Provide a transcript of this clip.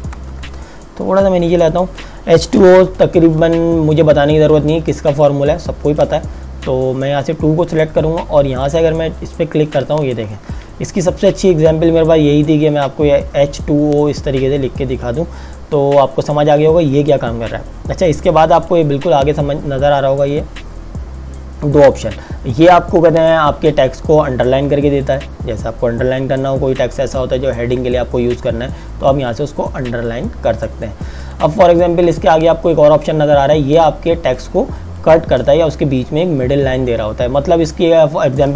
थोड़ा सा मैं नीचे लाता हूँ। H2O तकरीबन मुझे बताने की ज़रूरत नहीं है किसका फार्मूला है, सबको ही पता है। तो मैं यहाँ से 2 को सिलेक्ट करूँगा और यहाँ से अगर मैं इस पर क्लिक करता हूँ, ये देखें इसकी सबसे अच्छी एग्जांपल मेरे पास यही थी कि मैं आपको ये H2O इस तरीके से लिख के दिखा दूँ तो आपको समझ आ गया होगा ये क्या काम कर रहा है। अच्छा, इसके बाद आपको ये बिल्कुल आगे समझ नज़र आ रहा होगा ये 2 ऑप्शन, ये आपको कहते हैं आपके टेक्स्ट को अंडरलाइन करके देता है। जैसे आपको अंडरलाइन करना हो, कोई टेक्स्ट ऐसा होता है जो हेडिंग के लिए आपको यूज़ करना है तो आप यहाँ से उसको अंडरलाइन कर सकते हैं। अब फॉर एग्जांपल इसके आगे आपको एक और ऑप्शन नज़र आ रहा है, ये आपके टेक्स्ट को कट करता है या उसके बीच में एक मिडिल लाइन दे रहा होता है। मतलब इसकी एग्जांपल